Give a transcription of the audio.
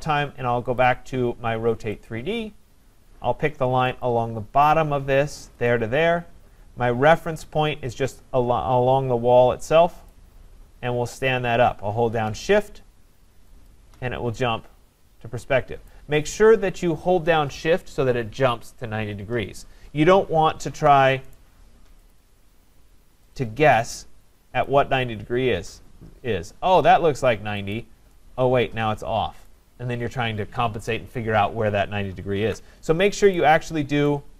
time, and I'll go back to my rotate 3D. I'll pick the line along the bottom of this, there to there. My reference point is just along the wall itself, and we'll stand that up. I'll hold down Shift, and it will jump to perspective. Make sure that you hold down Shift so that it jumps to 90 degrees. You don't want to try to guess at what 90 degree is. Oh, that looks like 90. Oh, wait, now it's off. And then you're trying to compensate and figure out where that 90 degree is. So make sure you actually do